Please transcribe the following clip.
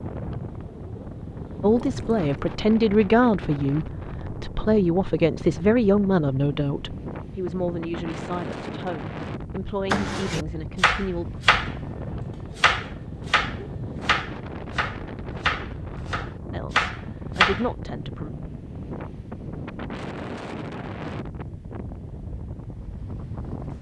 All display of pretended regard for you, to play you off against this very young man, I've no doubt. He was more than usually silent at home, employing his evenings in a continual... else. I did not tend to